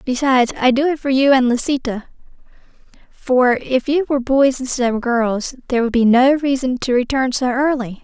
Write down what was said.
Besides, I do it for you and Lisita. For if you were boys instead of girls, there would be no reason to return so early.